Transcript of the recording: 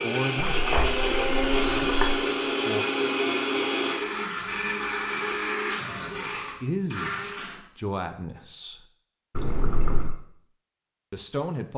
or not. What is gelatinous? The stone had fallen